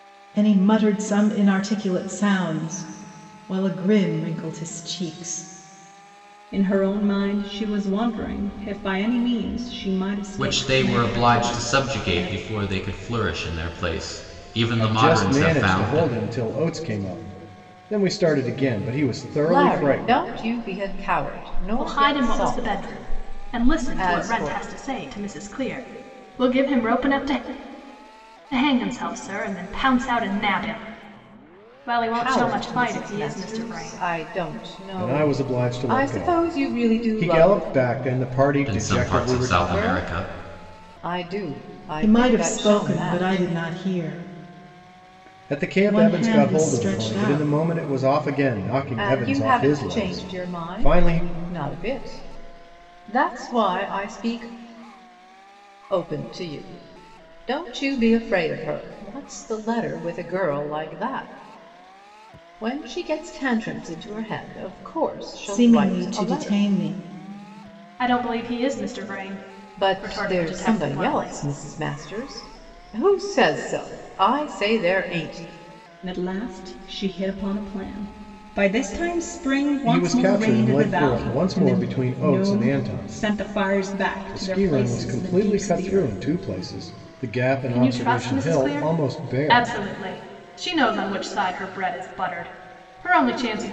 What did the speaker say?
and he muttered some inarticulate sounds, while a grin wrinkled his cheeks. In her own mind she was wondering if by any means she might escape. Which they were obliged to subjugate before they could flourish in their place. Even the moderns have found to hold him until Oates came up. Then we started again, but he was thoroughly frightened. Don't you be a coward. We'll hide in what was the bedroom, and listen to what Wrent has to say to Mrs. Clear. We'll give him rope enough to hang himself, sir, and then pounce out and nab him. Well, he won't show much fight if he is Mr. Brain. I don't know. And I was obliged to let go. I suppose you really do. He galloped back, and the party dejectedly returned. In some parts of South America. I do. He might have spoken, but I did not hear. At the camp, Evans got hold of the pony, but in the moment it was off again, knocking Evans off his legs. You haven't changed your mind? Finally, not a bit. That's why I speak open to you. Don't you be afraid of her. What's the letter with a girl like that? When she gets tantrums into her head, of course she'll seemingly to detain me. I don't believe he is Mr. Brain. But there's somebody else, Mrs. Masters. Who says so? I say there ain't. And at last she hit upon a plan. By this time spring once more reigned in the valley. Once more between Oates and Anton. Sent the fires back to their places. The ski run was completely cut through in 2 places. The gap in Observation Hill almost bare. Absolutely. She knows on which side her bread is buttered. Her only chance of